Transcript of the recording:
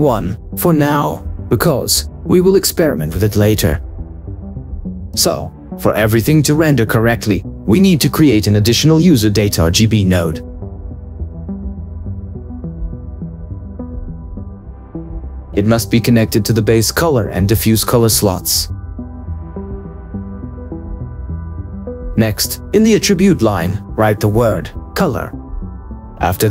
one for now, because we will experiment with it later. So, for everything to render correctly, we need to create an additional user data RGB node. It must be connected to the base color and diffuse color slots. Next, in the attribute line, write the word color. After